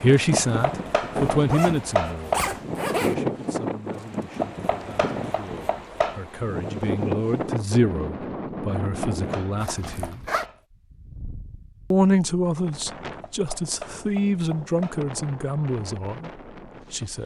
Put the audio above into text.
Here she sat for 20 minutes or more, ere she could summon resolution to get back to the floor, her courage being lowered to 0 by her physical lassitude. Warning to others, just as thieves and drunkards and gamblers are, she said.